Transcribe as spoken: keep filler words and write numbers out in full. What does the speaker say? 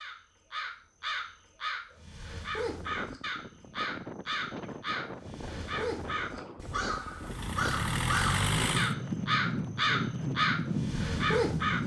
(no speech)